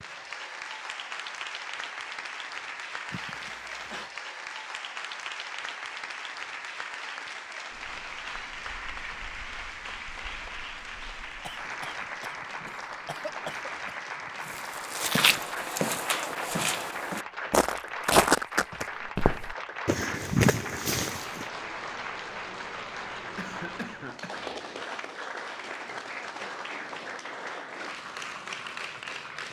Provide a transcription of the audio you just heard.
(no speech)